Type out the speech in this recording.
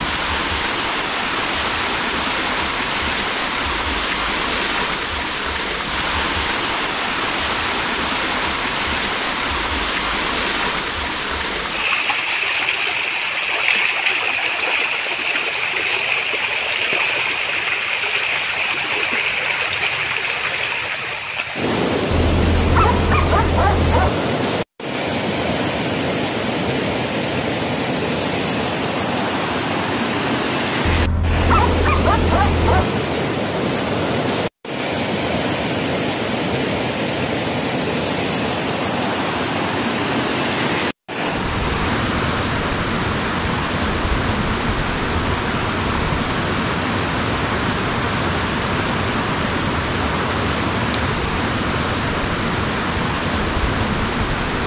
(no speech)